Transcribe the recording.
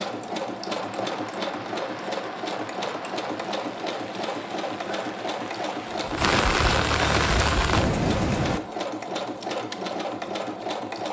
(no speech)